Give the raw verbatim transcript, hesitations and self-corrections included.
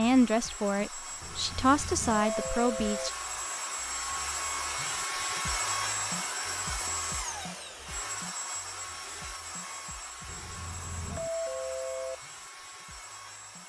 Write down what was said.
Anne dressed for it. She tossed aside the pearl beads.